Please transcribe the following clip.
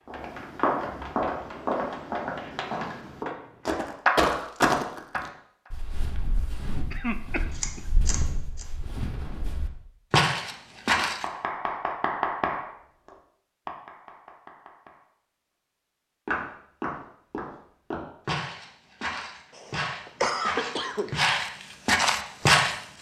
(no speech)